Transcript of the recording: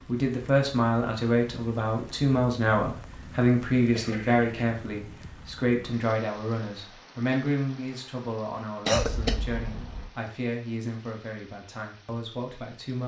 We did the first mile at a rate of about 2 miles an hour, having previously very carefully scraped and dried our runners. Remembering his trouble on our last little journey, I fear he is in for a very bad time. I was walked back 2 miles